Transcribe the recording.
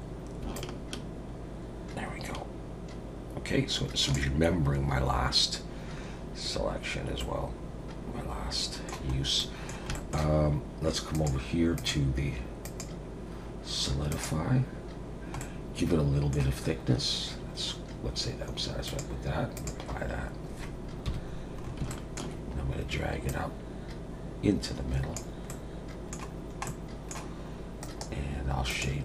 There we go. Okay, so this is remembering my last selection as well, my last use. Let's come over here to the solidify, give it a little bit of thickness. Let's say that I'm satisfied with that, apply that. I'm going to drag it up into the middle, and I'll shade